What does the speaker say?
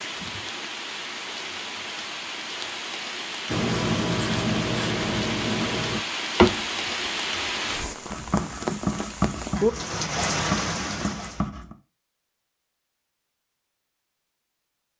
Oops.